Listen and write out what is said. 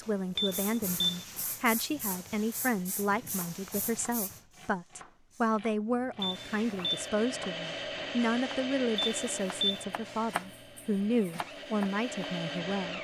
willing to abandon them, had she had any friends like-minded with herself. But, while they were all kindly disposed to her, none of the religious associates of her father, who knew or might have known her well,